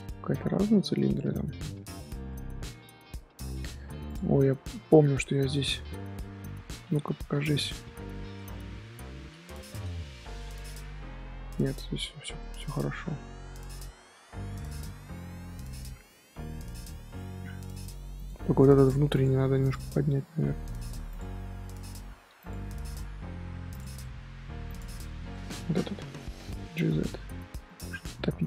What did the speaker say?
Какая-то разные цилиндры там. Ой, я помню, что я здесь... Ну-ка, покажись. Нет, здесь все хорошо. Только вот этот внутренний надо немножко поднять, наверное. Вот этот GZ.